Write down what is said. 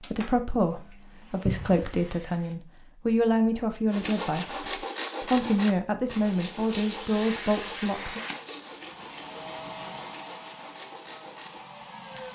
But apropos of this cloak, dear D'Artagnan, will you allow me to offer you a little advice? Monseigneur, at this moment, all those doors, bolts, locks...